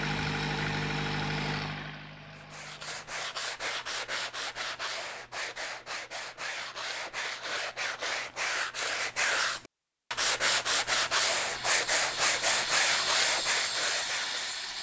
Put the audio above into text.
(no speech)